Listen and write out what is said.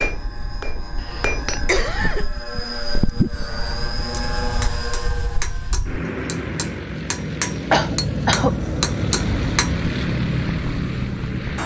(no speech)